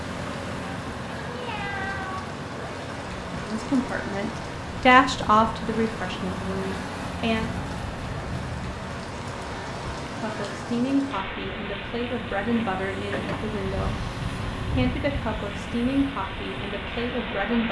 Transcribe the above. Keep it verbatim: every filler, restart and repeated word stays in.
This compartment, dashed off to the refreshment room, and cup of steaming coffee and a plate of bread and butter in at the window. Handed a cup of steaming coffee and a plate of bread and butter.